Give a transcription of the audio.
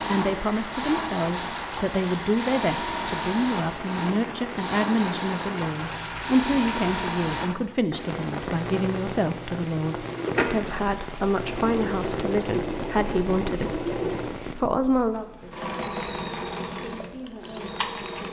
and they promised to themselves that they would do their best to bring you up in the nurture and admonition of the Lord, until you came to years and could finish the voyage by giving yourself to the Lord. He would have had a much finer house to live in, had he wanted it. For Ozma loved this house. It was to be her own.